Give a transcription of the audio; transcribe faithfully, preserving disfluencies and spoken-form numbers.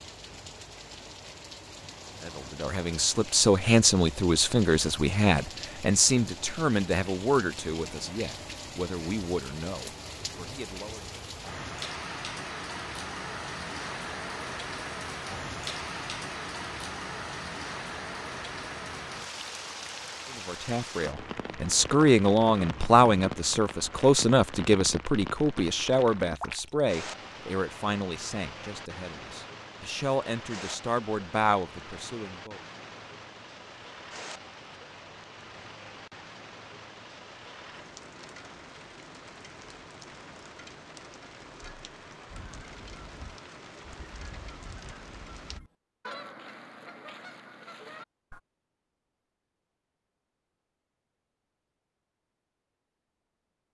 With our having slipped so handsomely through his fingers as we had, and seemed determined to have a word or two with us yet, whether we would or no, for he had lowered... our taffrail, and scurrying along and plowing up the surface close enough to give us a pretty copious shower bath of spray ere it finally sank just ahead of us. The shell entered the starboard bow of the pursuing boat.